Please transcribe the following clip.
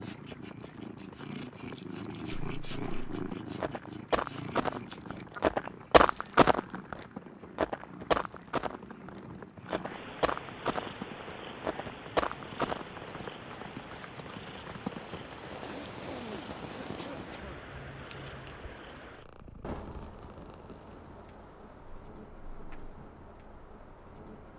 (no speech)